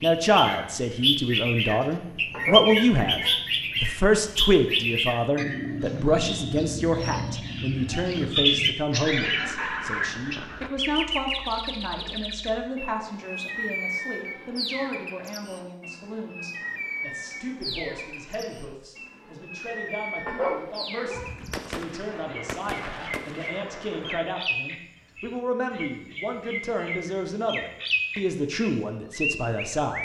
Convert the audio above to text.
"Now, child," said he to his own daughter, "what will you have?" "The first twig, dear father, that brushes against your hat when you turn your face to come homewards," said she. It was now 12 o'clock at night, and instead of the passengers being asleep, the majority were ambling in the saloons. "That stupid horse with his heavy hoofs has been treading down my people without mercy." So he turned on his side, and the ant king cried out to him, "We will remember you. One good turn deserves another. He is the true one that sits by thy side."